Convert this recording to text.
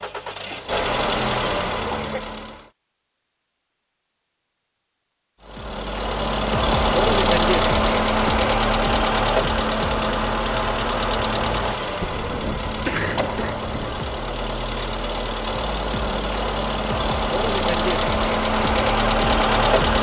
(no speech)